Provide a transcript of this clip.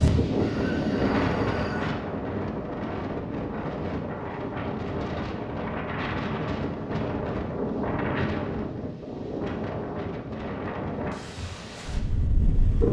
(no speech)